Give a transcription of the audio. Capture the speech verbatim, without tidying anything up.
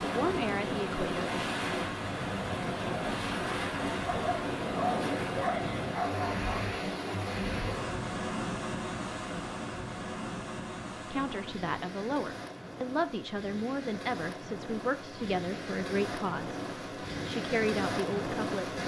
Warm air at the equator. Counter to that of the lower, and loved each other more than ever since we worked together for a great cause. She carried out the old couplet,